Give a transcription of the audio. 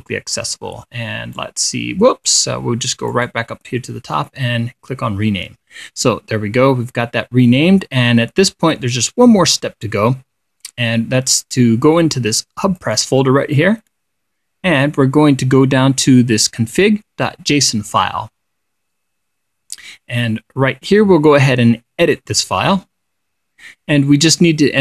be accessible. And let's see, whoops, we'll just go right back up here to the top and click on rename. So there we go, we've got that renamed. And at this point, there's just one more step to go. And that's to go into this HubPress folder right here. And we're going to go down to this config.json file. And right here, we'll go ahead and edit this file. And we just need to